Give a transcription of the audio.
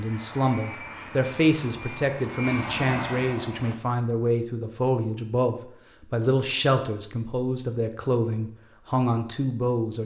in slumber, their faces protected from any chance rays which may find their way through the foliage above by little shelters composed of their clothing hung on 2 bows or